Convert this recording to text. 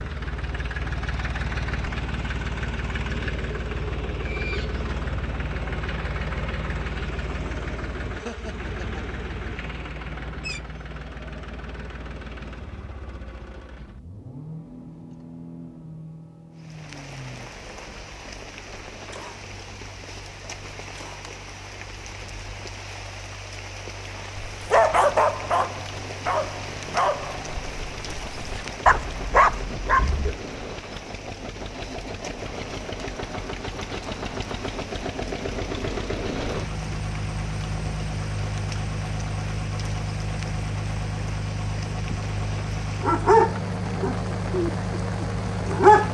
(no speech)